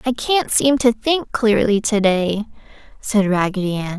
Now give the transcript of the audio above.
"I can't seem to think clearly today," said Raggedy Ann.